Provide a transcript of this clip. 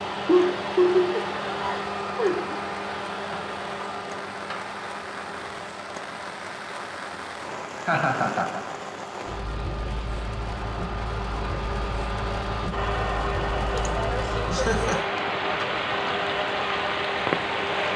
(no speech)